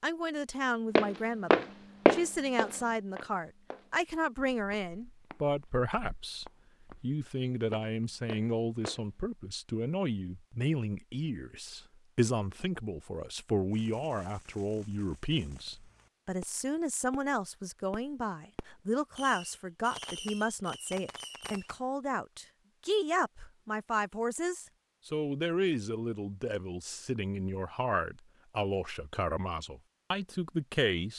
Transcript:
I'm going to the town with my grandmother. She's sitting outside in the cart. I cannot bring her in. But perhaps you think that I am saying all this on purpose to annoy you. Nailing ears is unthinkable for us, for we are, after all, Europeans. But as soon as someone else was going by, little Klaus forgot that he must not say it, and called out, "Gee up, my 5 horses!" So there is a little devil sitting in your heart, Alosha Karamazov. I took the case